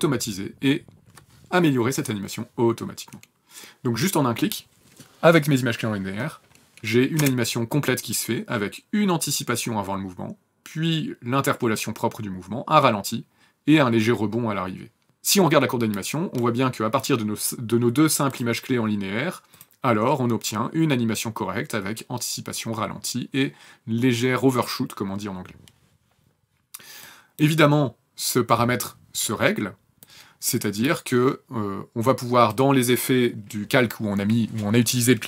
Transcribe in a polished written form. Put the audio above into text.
automatiser et améliorer cette animation automatiquement. Donc juste en un clic, avec mes images clés en linéaire, j'ai une animation complète qui se fait avec une anticipation avant le mouvement, puis l'interpolation propre du mouvement, un ralenti et un léger rebond à l'arrivée. Si on regarde la courbe d'animation, on voit bien qu'à partir de nos deux simples images clés en linéaire, alors on obtient une animation correcte avec anticipation ralentie et légère overshoot, comme on dit en anglais. Évidemment, ce paramètre se règle, c'est-à-dire que on va pouvoir, dans les effets du calque où on a utilisé